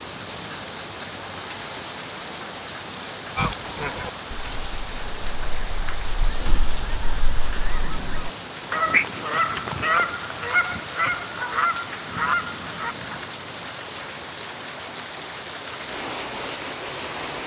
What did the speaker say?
(no speech)